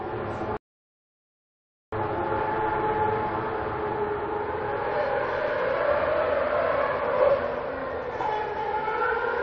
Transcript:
(no speech)